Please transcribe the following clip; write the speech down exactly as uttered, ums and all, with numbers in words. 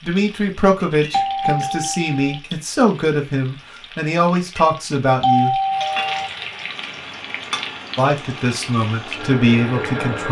Dmitri Prokofiev comes to see me. It's so good of him, and he always talks about you. Life at this moment to be able to control